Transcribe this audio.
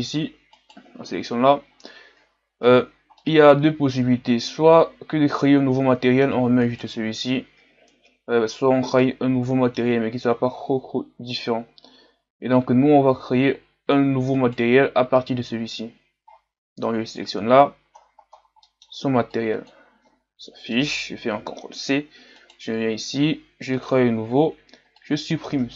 ici, on sélectionne là. Il y a deux possibilités, soit que de créer un nouveau matériel, on remet juste celui-ci, soit on crée un nouveau matériel mais qui ne soit pas trop différent. Et donc nous on va créer un nouveau matériel à partir de celui-ci. Donc je sélectionne là, son matériel s'affiche, je fais un CTRL C, je viens ici, je crée un nouveau, je supprime